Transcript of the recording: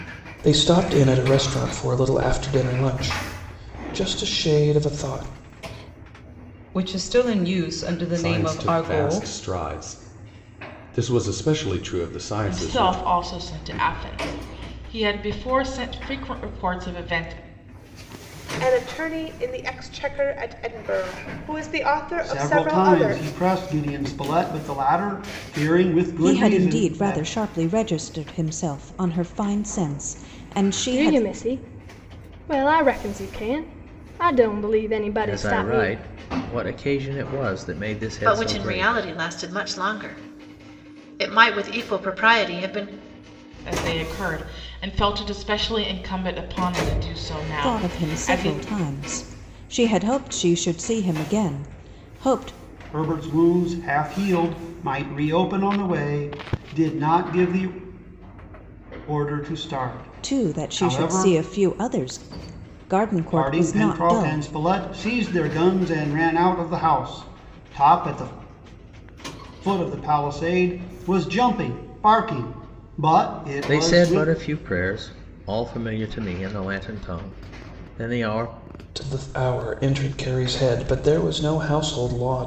They stopped in at a restaurant for a little after-dinner lunch. Just a shade of a thought. Which is still in use under the name of Argol. Vast strides. This was especially true of the sciences. Himself also sent to Athens. He had before sent frequent reports of events. An attorney in the Exchequer at Edinburgh, who is the author of several other. He pressed Gideon Spilett, but the latter, fearing with good reason. He had indeed rather sharply registered himself on her fine sense, and she had... Do you, Missy? Well, I reckons you can. I don't believe anybody stopped me. As I write, what occasion it was that made this head so great. But which in reality lasted much longer. It might with equal propriety have been... as they occurred, and felt it especially incumbent upon her to do so now. Thought of him several times. She had hoped she should see him again. Hoped Herbert's wounds, half healed, might reopen on the way, did not give the order to start. Too, that she should see a few others. Gardencourt was not dull. Pencroft and Spilett seized their guns and ran out of the house. Top at the foot of the palisade was jumping, barking. But they said but a few prayers, all familiar to me in the Latin tongue. Then the hour... To the hour entered Carrie's head, but there was no household law